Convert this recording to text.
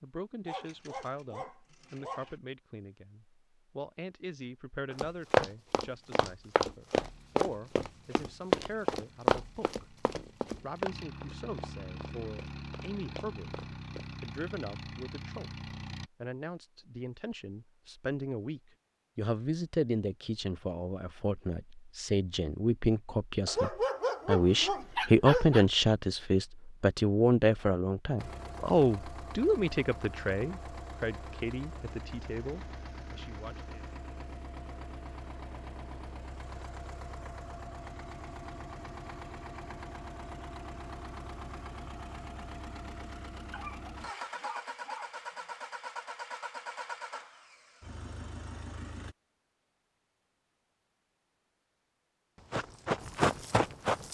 The broken dishes were piled up and the carpet made clean again, while Aunt Izzy prepared another tray just as nice as the first. Or, as if some character out of a book, Robinson Crusoe, say, or Amy Herbert, had driven up with a trunk and announced the intention of spending a week. "You have visited in the kitchen for over a fortnight," said Jane, weeping copiously. "I wish." He opened and shut his fist, but he won't die for a long time. "Oh, do let me take up the tray," cried Katie at the tea table as she watched it.